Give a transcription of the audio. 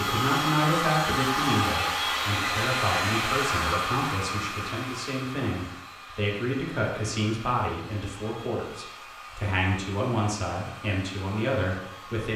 could not deny the fact that if the evil, and to terrify any person or accomplice who should attempt the same thing, they agreed to cut Cassim's body into 4 quarters, to hang 2 on one side and 2 on the other,